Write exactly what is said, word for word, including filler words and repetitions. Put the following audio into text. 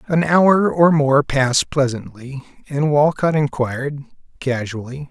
An hour or more passed pleasantly, and Walcott inquired, casually,